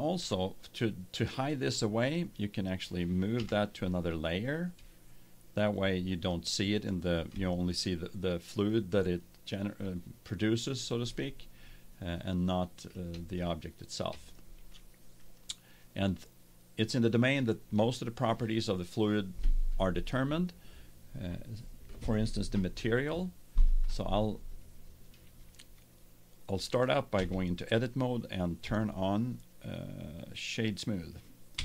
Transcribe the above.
Also, to hide this away, you can actually move that to another layer. That way you don't see it in the, you only see the fluid that it produces, so to speak, and not the object itself. And it's in the domain that most of the properties of the fluid are determined. For instance, the material. So I'll start out by going into edit mode and turn on shade smooth.